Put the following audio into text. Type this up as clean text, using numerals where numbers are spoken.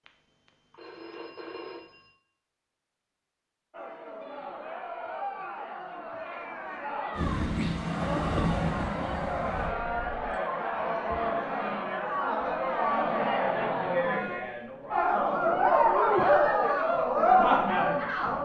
(no speech)